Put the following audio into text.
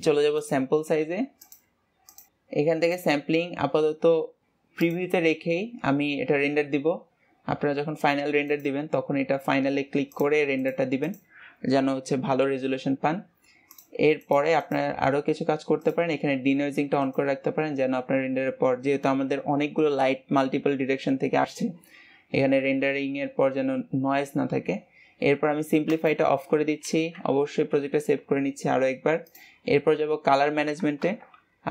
চলে যাব স্যাম্পল সাইজে। এখান থেকে স্যাম্পলিং আপাতত প্রিভিউতে রেখেই আমি এটা রেন্ডার দিব। আপনারা যখন ফাইনাল রেন্ডার দিবেন তখন এটা ফাইনালে ক্লিক করে রেন্ডারটা দিবেন যেন হচ্ছে ভালো রেজুলেশন পান। এরপরে আপনারা আরও কিছু কাজ করতে পারেন, এখানে ডিনয়েজিংটা অন করে রাখতে পারেন যেন আপনার রেন্ডারের পর, যেহেতু আমাদের অনেকগুলো লাইট মাল্টিপল ডিরেকশন থেকে আসছে, এখানে রেন্ডারিংয়ের পর যেন নয়েজ না থাকে। এরপর আমি সিম্পলিফাইটা অফ করে দিচ্ছি, অবশ্যই প্রজেক্টটা সেভ করে নিচ্ছি আরও একবার। এরপর যাব কালার ম্যানেজমেন্টে।